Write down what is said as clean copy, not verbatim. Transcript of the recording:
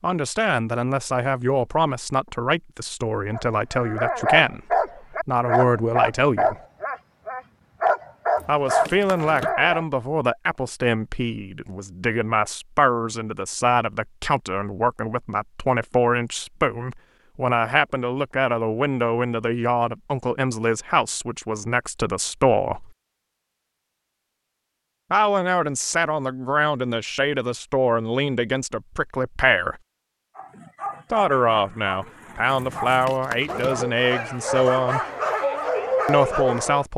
Understand that unless I have your promise not to write this story until I tell you that you can, not a word will I tell you. I was feeling like Adam before the apple stampede and was digging my spurs into the side of the counter and working with my 24-inch spoon when I happened to look out of the window into the yard of Uncle Emsley's house, which was next to the store. I went out and sat on the ground in the shade of the store and leaned against a prickly pear. Start her off now. Pound the flour, 8 dozen eggs, and so on. North Pole and South Pole.